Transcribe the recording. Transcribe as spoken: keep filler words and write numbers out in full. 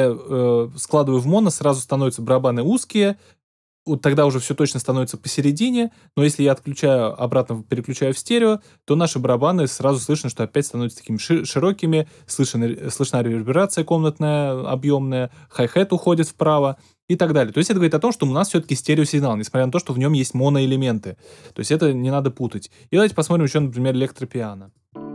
э, складываю в моно, сразу становятся барабаны узкие, вот тогда уже все точно становится посередине, но если я отключаю, обратно переключаю в стерео, то наши барабаны сразу слышно, что опять становятся такими широкими, слышно, слышна реверберация комнатная, объемная, хай-хет уходит вправо и так далее. То есть это говорит о том, что у нас все-таки стереосигнал, несмотря на то, что в нем есть моноэлементы. То есть это не надо путать. И давайте посмотрим еще, например, электропиано.